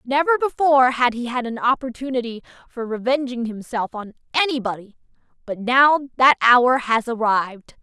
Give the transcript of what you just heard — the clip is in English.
Never before had he had an opportunity for revenging himself on anybody, but now that hour has arrived.